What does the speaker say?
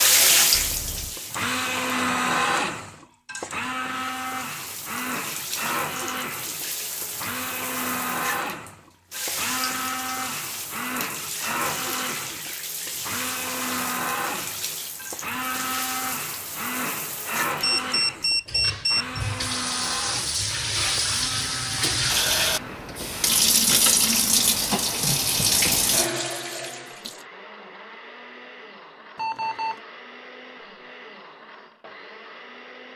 (no speech)